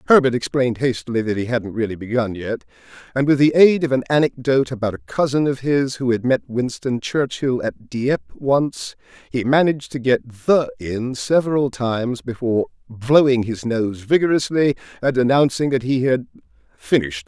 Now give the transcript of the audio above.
Herbert explained hastily that he hadn't really begun yet, and with the aid of an anecdote about a cousin of his who had met Winston Churchill at Dieppe once, he managed to get "the" in several times before blowing his nose vigorously and announcing that he had finished